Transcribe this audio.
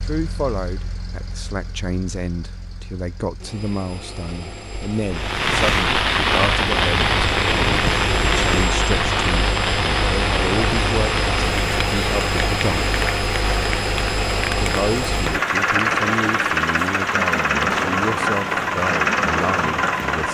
Crew followed at the slack chain's end till they got to the milestone, and then, suddenly, he darted ahead the chain stretched to him, and all his work to keep up with the giant. For those who were keeping from you from the new garden, you yourself go alone.